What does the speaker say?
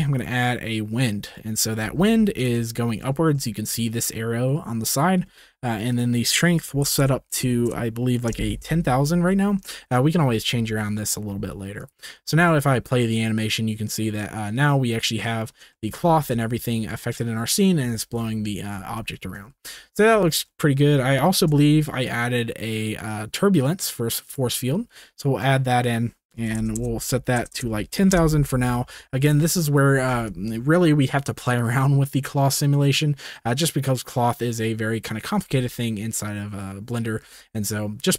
I'm going to add a wind. And so that wind is going upwards. You can see this arrow on the side. And then the strength will set up to, I believe, like a 10,000 right now. We can always change around this a little bit later. So now if I play the animation, you can see that now we actually have the cloth and everything affected in our scene, and it's blowing the object around. So that looks pretty good. I also believe I added a turbulence for force field. So we'll add that in. And we'll set that to like 10,000 for now. Again, this is where really we have to play around with the cloth simulation, just because cloth is a very kind of complicated thing inside of Blender. And so just